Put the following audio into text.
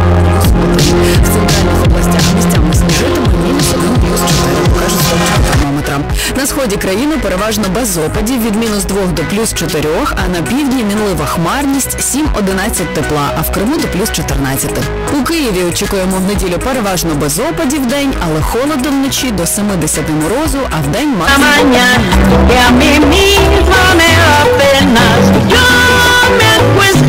В центральных областях місцями сніжитиме мінус 1 плюс 4, покаже стовпчик термометра. На сході країни переважно без опадів від мінус 2 до плюс 4, а на півдні мінлива хмарність 7-11 тепла, а в Криму до плюс 14. У Києві очікуємо в неділю переважно без опадів день, але холодно вночі до 70 морозу, а в день максимум.